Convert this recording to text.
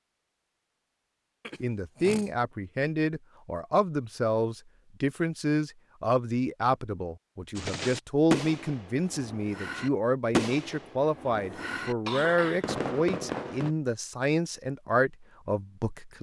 In the thing apprehended are of themselves differences of the appetible. What you have just told me convinces me that you are by nature qualified for rare exploits in the science and art of book